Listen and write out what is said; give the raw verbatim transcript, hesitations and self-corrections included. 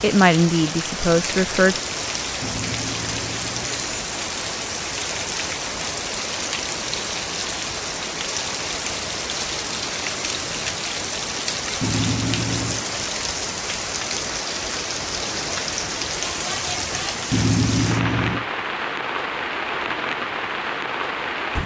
It might indeed be supposed to refer to